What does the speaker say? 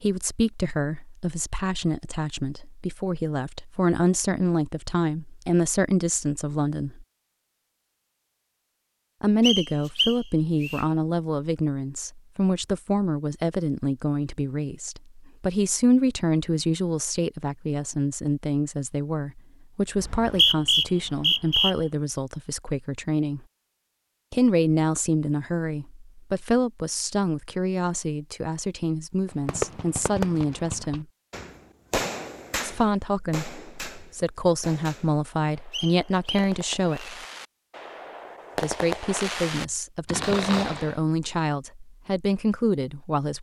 He would speak to her of his passionate attachment before he left for an uncertain length of time and the certain distance of London. A minute ago, Philip and he were on a level of ignorance from which the former was evidently going to be raised, but he soon returned to his usual state of acquiescence in things as they were, which was partly constitutional and partly the result of his Quaker training. Kinraid now seemed in a hurry, but Philip was stung with curiosity to ascertain his movements and suddenly addressed him. "Svan Talken," said Coulson, half mollified, and yet not caring to show it. This great piece of business of disposing of their only child had been concluded while his